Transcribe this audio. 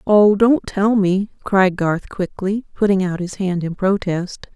"Oh, don't tell me," cried Garth quickly, putting out his hand in protest.